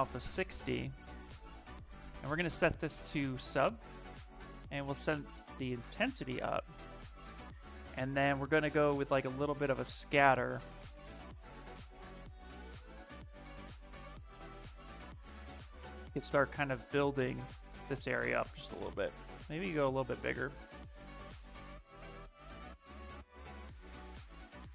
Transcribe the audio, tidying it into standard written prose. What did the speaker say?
off of 60. And we're going to set this to sub. And we'll set the intensity up. And then we're going to go with like a little bit of a scatter. You can start kind of building this area up just a little bit. Maybe you go a little bit bigger.